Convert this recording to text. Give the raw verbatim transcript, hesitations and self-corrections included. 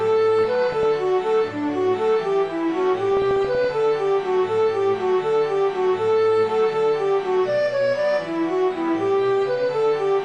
(no speech)